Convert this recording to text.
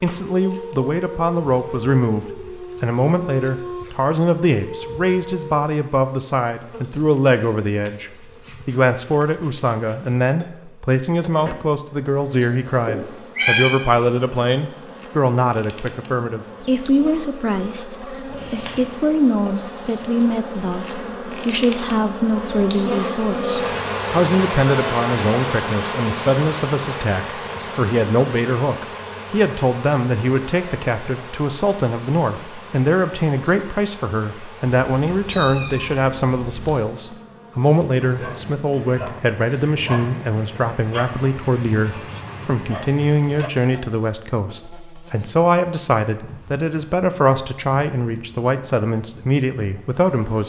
Instantly, the weight upon the rope was removed, and a moment later, Tarzan of the Apes raised his body above the side and threw a leg over the edge. He glanced forward at Usanga, and then, placing his mouth close to the girl's ear, he cried, "Have you ever piloted a plane?" The girl nodded a quick affirmative. "If we were surprised, if it were known that we met thus, we should have no further resorts." Tarzan depended upon his own quickness and the suddenness of his attack, for he had no bait or hook. He had told them that he would take the captive to a sultan of the north, and there obtain a great price for her, and that when he returned they should have some of the spoils. A moment later, Smith Oldwick had righted the machine and was dropping rapidly toward the earth, from continuing your journey to the west coast. And so I have decided that it is better for us to try and reach the white settlements immediately without imposing